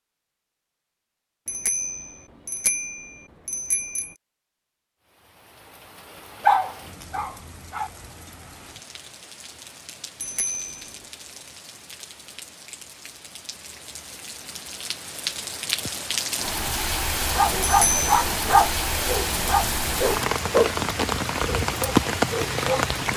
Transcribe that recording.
(no speech)